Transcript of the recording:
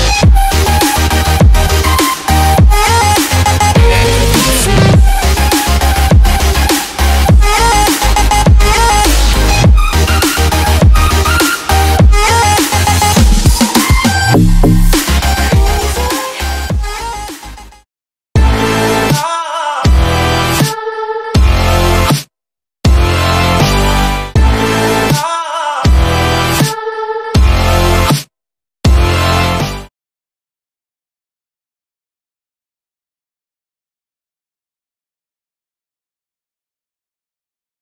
(no speech)